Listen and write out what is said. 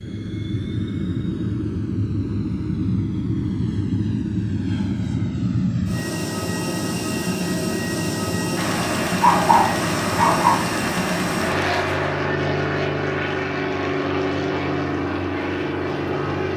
(no speech)